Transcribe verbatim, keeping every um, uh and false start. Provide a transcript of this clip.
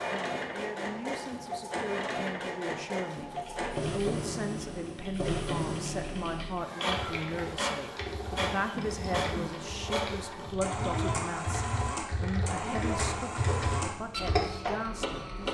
A new sense of security came to reassure me. An old sense of impending harm set my heart leaping nervously. The back of his head was a shapeless, blood-dotted mass, and a heavy structure, but ghastly.